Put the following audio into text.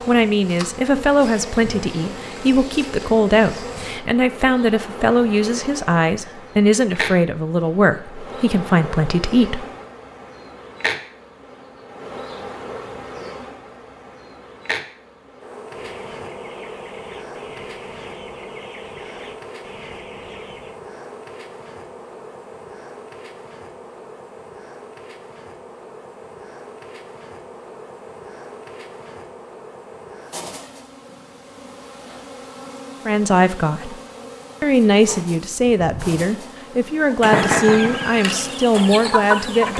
What I mean is, if a fellow has plenty to eat, he will keep the cold out. And I've found that if a fellow uses his eyes and isn't afraid of a little work, he can find plenty to eat. Friends I've got. Very nice of you to say that, Peter. If you are glad to see me, I am still more glad to get